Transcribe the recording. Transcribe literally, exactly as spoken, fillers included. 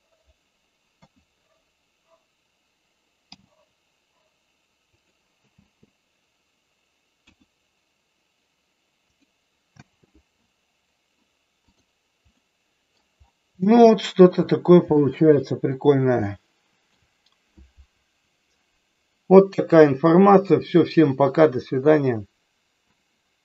Ну вот что-то такое получается прикольное. Вот такая информация. Все, всем пока, до свидания.